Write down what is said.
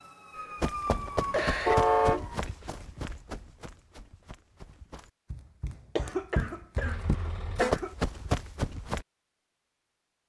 (no speech)